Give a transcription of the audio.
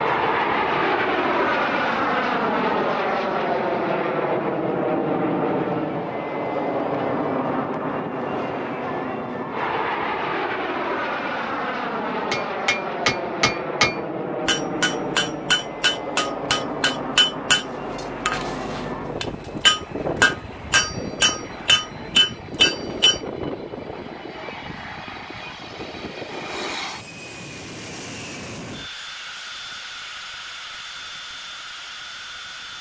(no speech)